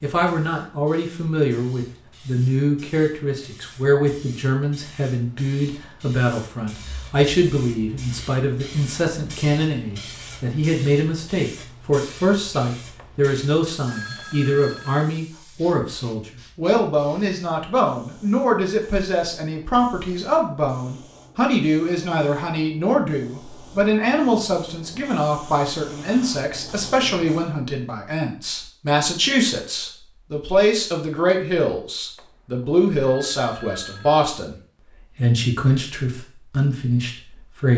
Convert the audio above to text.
If I were not already familiar with the new characteristics wherewith the Germans have endued a battle front, I should believe, in spite of the incessant cannonade, that he had made a mistake, for at first sight there is no sign either of army or of soldier. Whalebone is not bone, nor does it possess any properties of bone. Honeydew is neither honey nor dew, but an animal substance given off by certain insects, especially when hunted by ants. Massachusetts, the place of the great hills, the Blue Hills southwest of Boston. And she clenched her unfinished phrase.